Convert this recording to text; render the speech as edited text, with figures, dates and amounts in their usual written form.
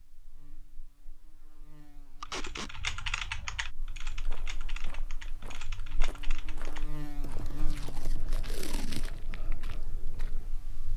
(no speech)